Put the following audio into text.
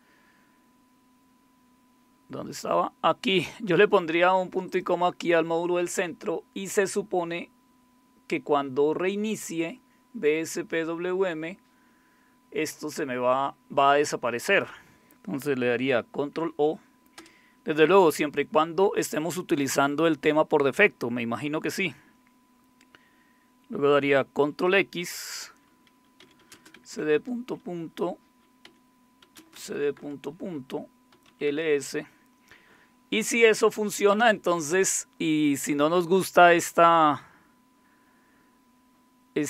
¿Dónde estaba? Aquí. Yo le pondría un punto y coma aquí al módulo del centro y se supone que cuando reinicie BSPWM esto se me va a desaparecer. Entonces le daría control O. Desde luego, siempre y cuando estemos utilizando el tema por defecto, me imagino que sí. Luego daría control X, cd punto ls. Y si eso funciona, entonces, y si no nos gusta esta